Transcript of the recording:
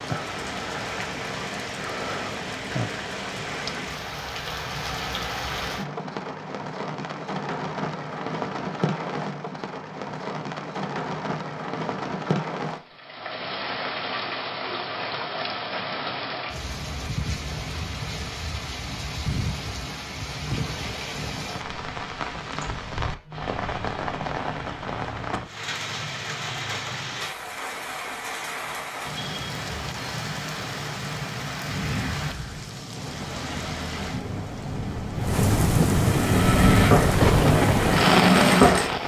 (no speech)